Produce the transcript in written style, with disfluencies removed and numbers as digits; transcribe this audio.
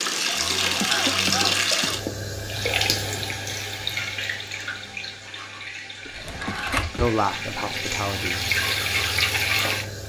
No lack of hospitality.